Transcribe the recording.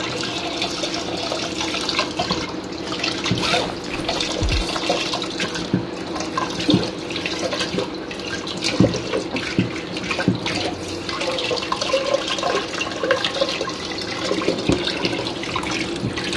(no speech)